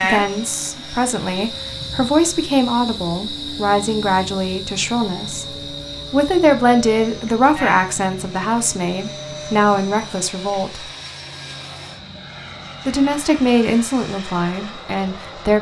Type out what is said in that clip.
Then, presently, her voice became audible, rising gradually to shrillness. With it there blended the rougher accents of the housemaid, now in reckless revolt. The domestic maid insolently replied, and